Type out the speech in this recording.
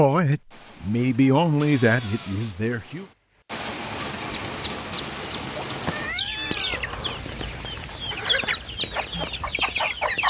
Or it may be only that it is their hue.